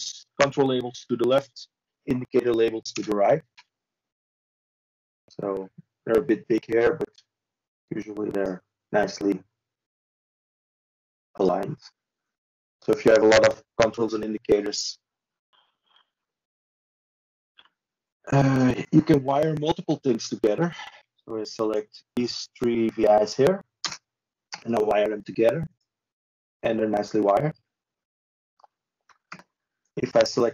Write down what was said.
labels, control labels to the left, indicator labels to the right. So they're a bit big here, but usually they're nicely aligned. So if you have a lot of controls and indicators, you can wire multiple things together. So I select these 3 VIs here, and I'll wire them together, and they're nicely wired. If I select